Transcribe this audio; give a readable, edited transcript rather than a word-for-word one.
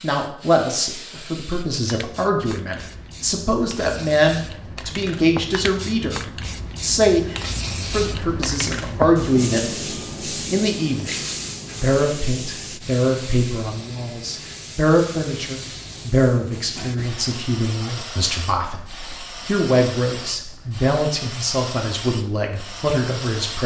Now, let us, for the purposes of argument, suppose that man to be engaged as a reader. Say, for the purposes of arguing it, in the evening, bare of paint, bare of paper on the walls, bare of furniture, bare of experience of human life, Mr. Moffat, here Wegg rose, and balancing himself on his wooden leg, fluttered over his prey.